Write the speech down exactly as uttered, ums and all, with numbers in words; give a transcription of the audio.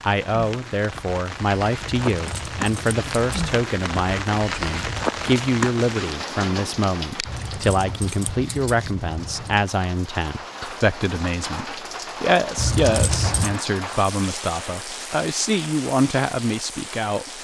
I owe, therefore, my life to you, and for the first token of my acknowledgment, give you your liberty from this moment, till I can complete your recompense as I intend. Affected amazement. Yes, yes, answered Baba Mustapha. I see you want to have me speak out.